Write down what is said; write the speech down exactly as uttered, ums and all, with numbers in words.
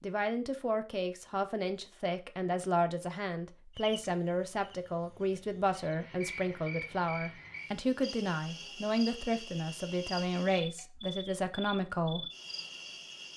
Divide into four cakes half an inch thick and as large as a hand. Place them in a receptacle greased with butter and sprinkled with flour. And who could deny, knowing the thriftiness of the Italian race, that it is economical?